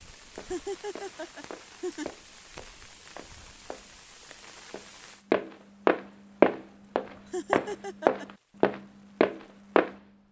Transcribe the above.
(no speech)